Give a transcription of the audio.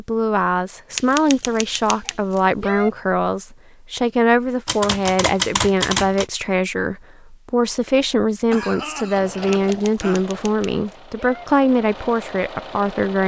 blue eyes, smiling through a shock of light brown curls shaken over the forehead as it bent above its treasure, bore sufficient resemblance to those of the young gentleman before me to proclaim it a portrait of Arthur Graham.